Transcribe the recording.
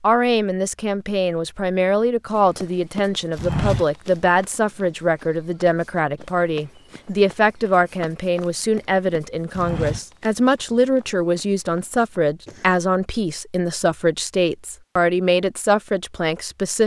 Our aim in this campaign was primarily to call to the attention of the public the bad suffrage record of the Democratic Party. The effect of our campaign was soon evident in Congress, as much literature was used on suffrage as on peace in the suffrage states. The party made its suffrage plank specific